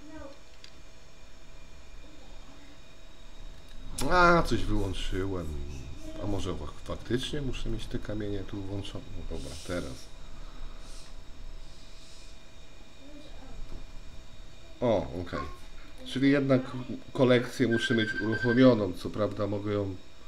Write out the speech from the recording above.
A, coś wyłączyłem. A może faktycznie muszę mieć te kamienie tu włączone? No dobra, teraz. O, okej. Czyli jednak kolekcję muszę mieć uruchomioną. Co prawda mogę ją